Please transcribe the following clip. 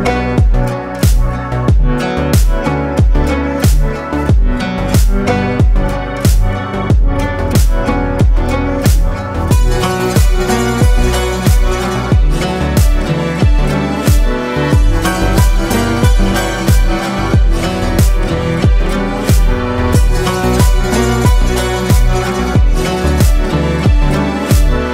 (no speech)